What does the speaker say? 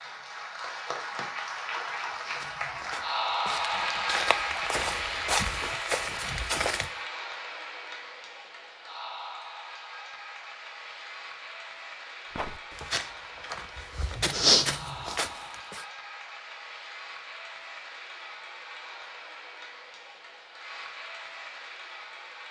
(no speech)